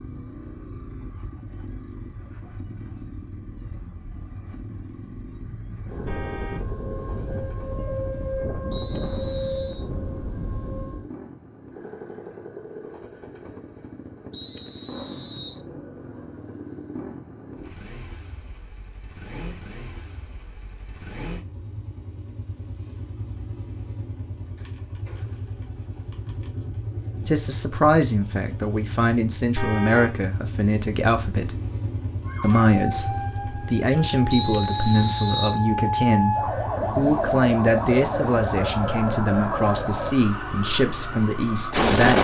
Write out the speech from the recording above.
It is a surprising fact that we find in Central America a phonetic alphabet. The Mayas, the ancient people of the peninsula of Yucatan, who claim that their civilization came to them across the sea in ships from the east, that